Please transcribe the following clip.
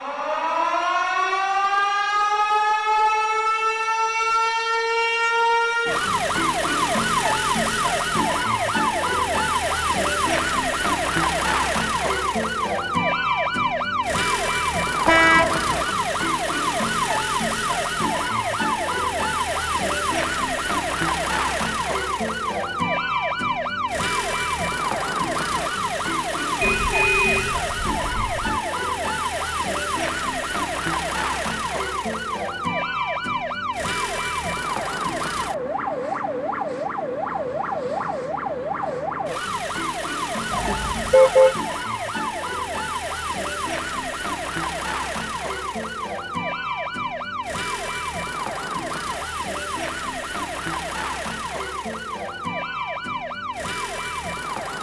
(no speech)